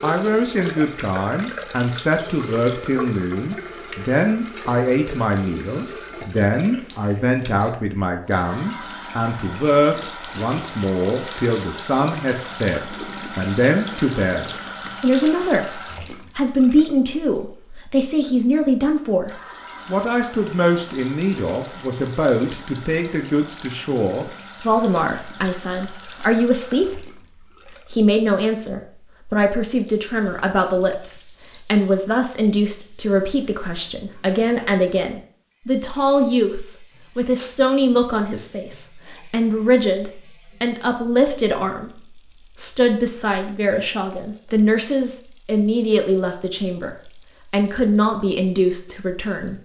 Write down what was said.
I rose in good time and set to work till noon. Then I ate my meal. Then I went out with my gun and to work once more till the sun had set, and then to bed. Here's another. Has been beaten too. They say he's nearly done for. What I stood most in need of was a boat to take the goods to shore. Valdemar, I said, are you asleep? He made no answer, but I perceived a tremor about the lips, and was thus induced to repeat the question again and again. The tall youth, with a stony look on his face, and rigid and uplifted arm, stood beside Vereshchagin. The nurses immediately left the chamber, and could not be induced to return.